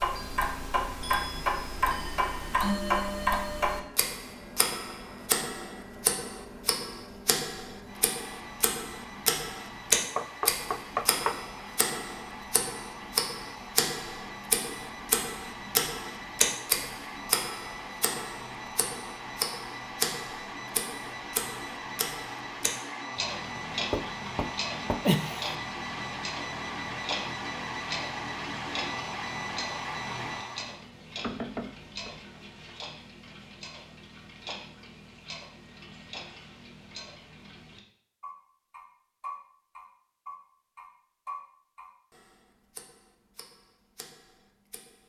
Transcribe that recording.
(no speech)